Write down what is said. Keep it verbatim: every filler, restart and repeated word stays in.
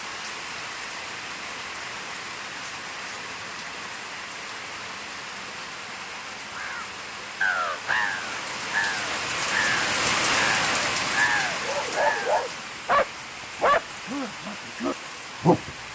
(no speech)